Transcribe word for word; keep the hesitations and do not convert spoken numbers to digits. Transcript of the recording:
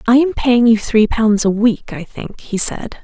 "I am paying you three pounds a week, I think," he said.